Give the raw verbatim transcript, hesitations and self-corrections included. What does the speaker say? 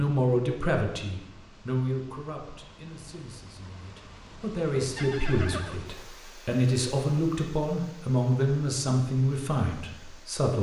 no moral depravity, no real corrupt inner cynicism in it, but there is the appearance of it, and it is often looked upon among them as something refined, subtle,